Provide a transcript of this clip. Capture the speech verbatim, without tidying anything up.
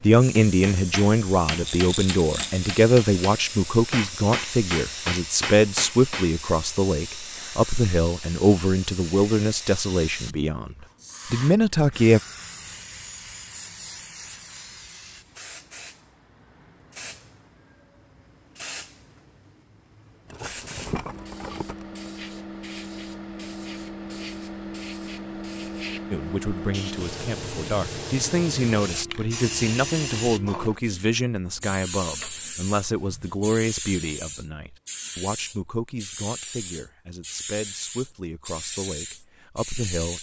The young Indian had joined Rod at the open door, and together they watched Mukoki's gaunt figure as it sped swiftly across the lake, up the hill, and over into the wilderness desolation beyond. Did Minotaki ever... which would bring him to his camp before dark. These things he noticed, but he could see nothing to hold Mukoki's vision in the sky above, unless it was the glorious beauty of the night. He watched Mukoki's gaunt figure as it sped swiftly across the lake, up the hill,